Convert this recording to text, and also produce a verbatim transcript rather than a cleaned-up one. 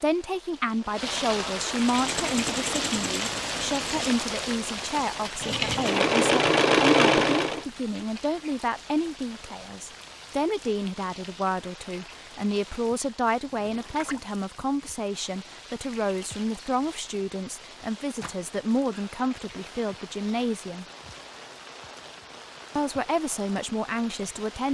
Then taking Anne by the shoulders, she marched her into the sitting room, shoved her into the easy chair opposite her own and said, "Now begin at the beginning and don't leave out any details." Then the Dean had added a word or two, and the applause had died away in a pleasant hum of conversation that arose from the throng of students and visitors that more than comfortably filled the gymnasium. Girls were ever so much more anxious to attend